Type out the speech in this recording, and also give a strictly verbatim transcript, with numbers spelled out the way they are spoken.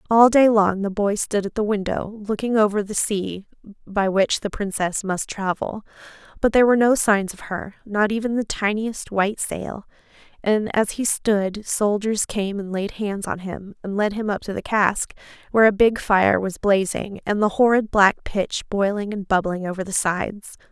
All day long the boy stood at the window, looking over the sea by which the princess must travel, but there were no signs of her, not even the tiniest white sail. And as he stood, soldiers came and laid hands on him, and led him up to the cask, where a big fire was blazing, and the horrid black pitch boiling and bubbling over the sides.